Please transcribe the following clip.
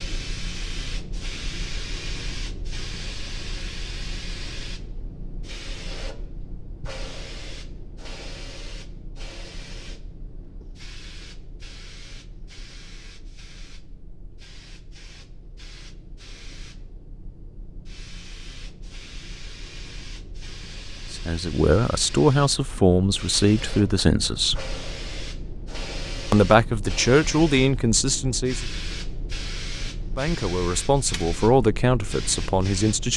As it were, a storehouse of forms received through the senses. On the back of the church, all the inconsistencies. The banker were responsible for all the counterfeits upon his institution.